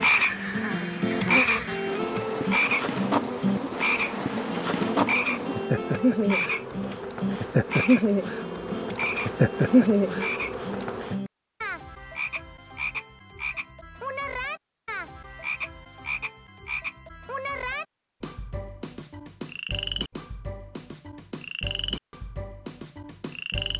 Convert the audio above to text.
(no speech)